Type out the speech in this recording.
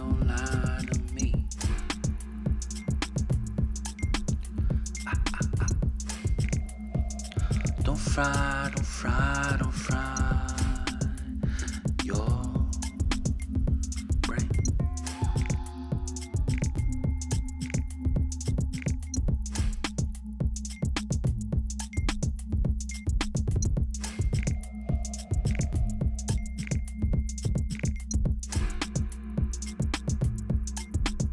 Don't lie to me. Don't fry, don't fry, don't fry your brain.